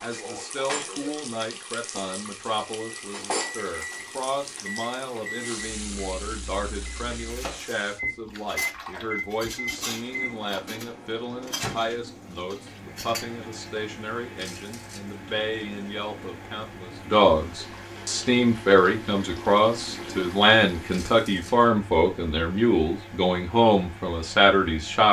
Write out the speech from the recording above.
As the still, cool night crept on, Metropolis was astir. Across the mile of intervening water darted tremulous shafts of light. He heard voices singing and laughing, a fiddle in its highest notes, the puffing of a stationary engine, and the bay and yelp of countless dogs. Steam ferry comes across to land Kentucky farm folk and their mules, going home from a Saturday's shopping.